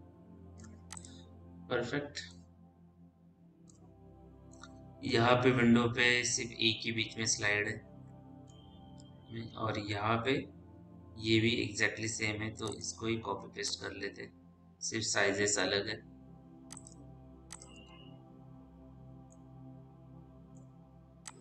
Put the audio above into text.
Perfect. यहाँ पे window पे सिर्फ एक ही बीच में स्लाइड है और यहाँ पे ये भी एग्जैक्टली सेम है, तो इसको ही कॉपी पेस्ट कर लेते, सिर्फ साइजेस अलग है।